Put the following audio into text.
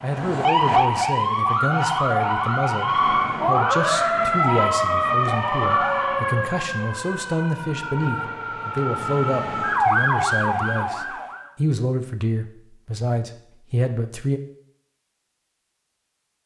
I had heard older boys say that if a gun is fired with the muzzle held just to the icy, frozen pool, the concussion will so stun the fish beneath that they will float up to the underside of the ice. He was loaded for deer. Besides, he had but 3